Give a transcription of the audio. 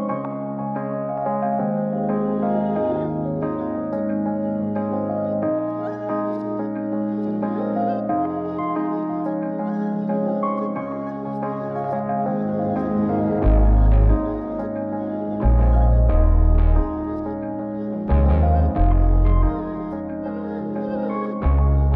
(no speech)